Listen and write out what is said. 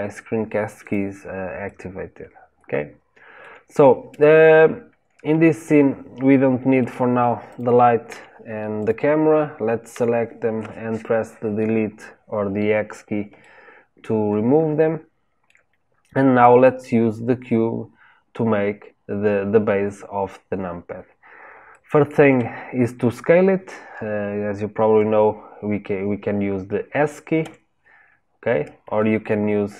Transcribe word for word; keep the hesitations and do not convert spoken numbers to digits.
screencast keys uh, activated. Okay, so uh, in this scene we don't need for now the light and the camera. Let's select them and press the delete or the X key to remove them. And now let's use the cube to make the, the base of the numpad. First thing is to scale it. Uh, as you probably know, we can, we can use the S key, okay, or you can use